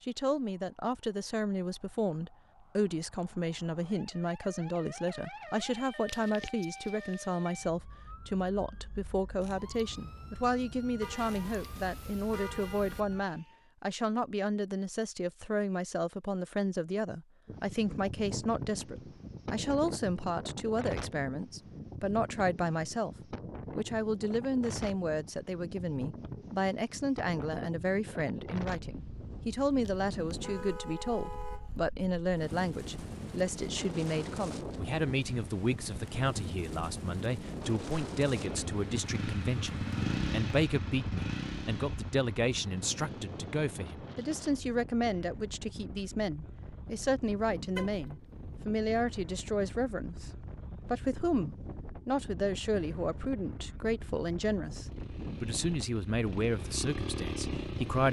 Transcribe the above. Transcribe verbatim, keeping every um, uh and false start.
She told me that after the ceremony was performed, odious confirmation of a hint in my cousin Dolly's letter, I should have what time I pleased to reconcile myself to my lot before cohabitation. But while you give me the charming hope that, in order to avoid one man, I shall not be under the necessity of throwing myself upon the friends of the other, I think my case not desperate. I shall also impart two other experiments, but not tried by myself, which I will deliver in the same words that they were given me, by an excellent angler and a very friend in writing. He told me the latter was too good to be told, but in a learned language, lest it should be made common. We had a meeting of the Whigs of the county here last Monday to appoint delegates to a district convention, and Baker beat me and got the delegation instructed to go for him. The distance you recommend at which to keep these men is certainly right in the main. Familiarity destroys reverence. But with whom? Not with those surely who are prudent, grateful, and generous. But as soon as he was made aware of the circumstance, he cried